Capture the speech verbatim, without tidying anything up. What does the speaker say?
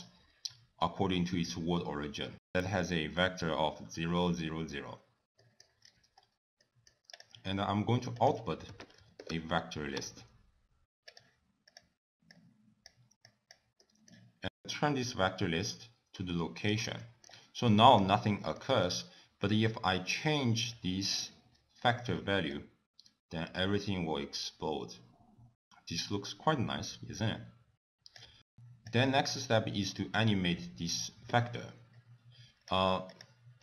according to its word origin. That has a vector of zero, zero, zero. And I'm going to output a vector list. And turn this vector list to the location. So now nothing occurs, but if I change this factor value, then everything will explode. This looks quite nice, isn't it? Then next step is to animate this factor. Uh,